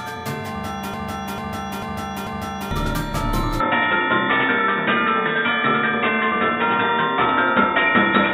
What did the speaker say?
(no speech)